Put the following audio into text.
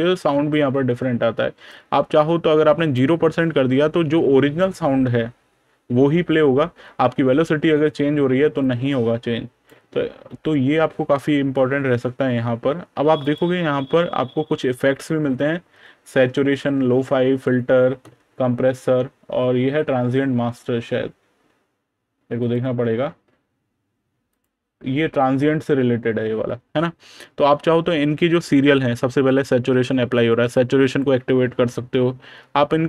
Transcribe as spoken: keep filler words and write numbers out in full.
Sound भी यहाँ पर डिफरेंट आता है। आप चाहो तो अगर आपने जीरो परसेंट कर दिया तो जो ओरिजिनल साउंड है वो ही प्ले होगा, आपकी वेलोसिटी अगर चेंज हो रही है तो नहीं होगा चेंज। तो तो ये आपको काफ़ी इंपॉर्टेंट रह सकता है यहाँ पर। अब आप देखोगे यहाँ पर आपको कुछ इफेक्ट्स भी मिलते हैं, saturation, lo fi, filter, compressor, और ये है ट्रांजिएंट मास्टर। शायद मेरे को देखना पड़ेगा, ये ट्रांजिएंट से रिलेटेड है ये वाला, है ना। तो आप चाहो तो इनकी जो सीरियल है, सबसे पहले सैचुरेशन अप्लाई हो रहा है, सैचुरेशन को एक्टिवेट कर सकते हो आप। इन